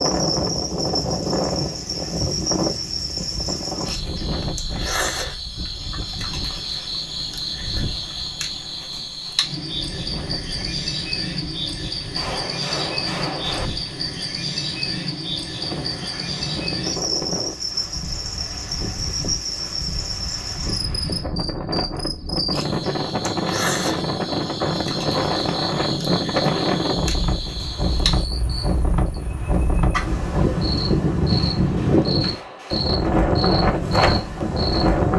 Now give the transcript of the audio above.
(no speech)